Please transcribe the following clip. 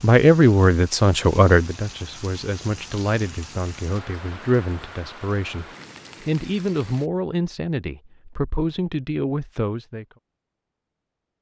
By every word that Sancho uttered, the Duchess was as much delighted as Don Quixote was driven to desperation, and even of moral insanity, proposing to deal with those they called